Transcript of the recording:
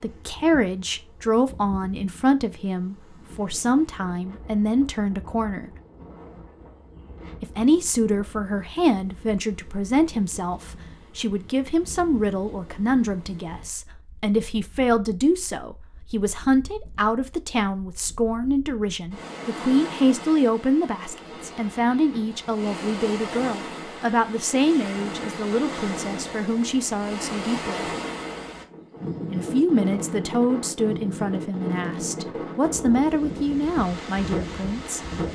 The carriage drove on in front of him for some time and then turned a corner. If any suitor for her hand ventured to present himself, she would give him some riddle or conundrum to guess, and if he failed to do so, he was hunted out of the town with scorn and derision. The queen hastily opened the baskets and found in each a lovely baby girl, about the same age as the little princess for whom she sorrowed so deeply. In a few minutes the toad stood in front of him and asked, "What's the matter with you now, my dear prince?"